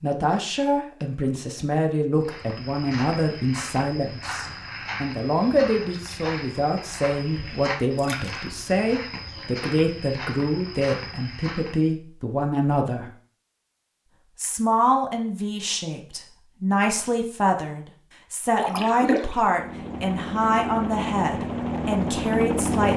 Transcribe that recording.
Natasha and Princess Mary looked at one another in silence, and the longer they did so without saying what they wanted to say, the greater grew their antipathy to one another. Small and V-shaped, nicely feathered, set wide apart and high on the head, and carried slightly